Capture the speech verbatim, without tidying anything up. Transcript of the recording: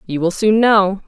You will soon know.